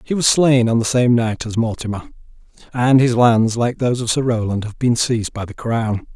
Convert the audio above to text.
He was slain on the same night as Mortimer, and his lands, like those of Sir Roland, have been seized by the crown.